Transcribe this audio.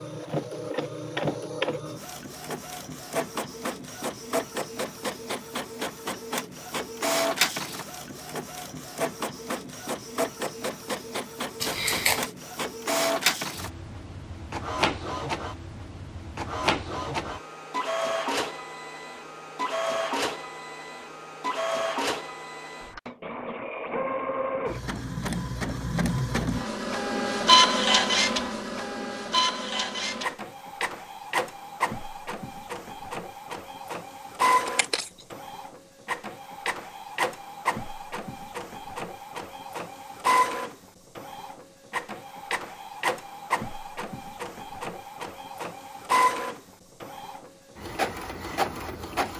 (no speech)